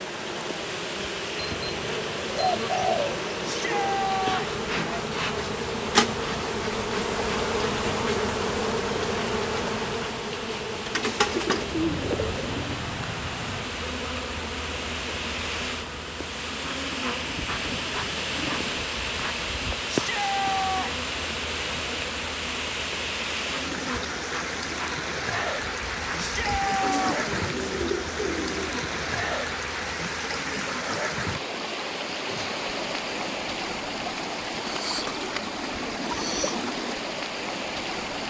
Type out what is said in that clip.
(no speech)